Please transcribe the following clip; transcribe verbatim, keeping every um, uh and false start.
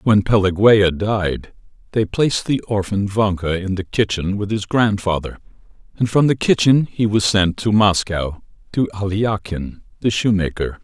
When Pelagueya died, they placed the orphan Vanka in the kitchen with his grandfather, and from the kitchen he was sent to Moscow to Alyakin, the shoemaker.